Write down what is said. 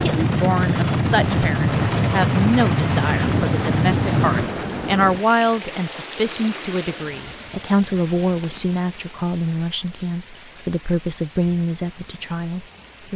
Chickens born of such parents have no desire for the domestic hearth and are wild and suspicious to a degree. A council of war was soon after called in the Russian camp for the purpose of bringing Mazeppa to trial.